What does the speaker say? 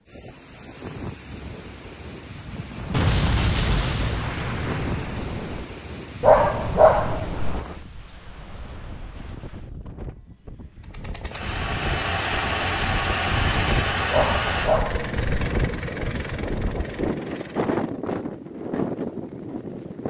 (no speech)